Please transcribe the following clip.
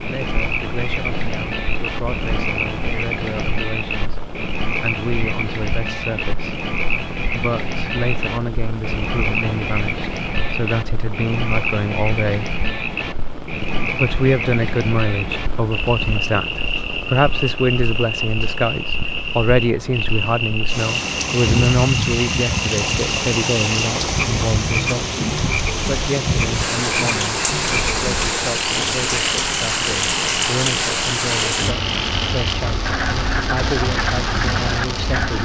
Later, the glacier up and down with broad faces of irregular undulations, and we onto a better surface. But later on again this improvement mainly vanished, so that it had been like going all day. But we have done a good mileage, over 14 stat. Perhaps this wind is a blessing in disguise. Already it seems to be hardening the snow. It was an enormous relief yesterday to get steady going without involuntary stops. But yesterday and this morning, with the slope stopped for the very difficult Saturday, the winners got control of the stock, first chance. After the excitement and which sector